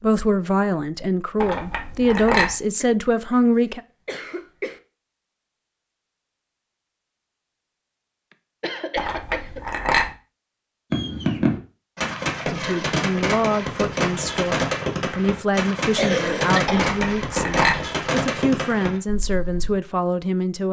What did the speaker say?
Both were violent and cruel. Theodotus is said to have hung log for Ken's and he fled efficiently out into the Euxine with a few friends and servants who had followed him into